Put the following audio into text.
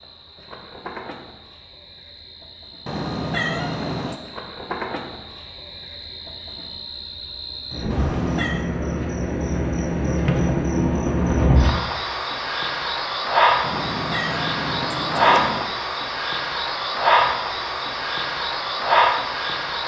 (no speech)